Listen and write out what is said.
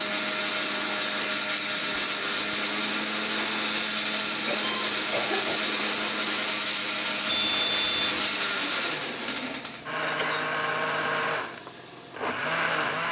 (no speech)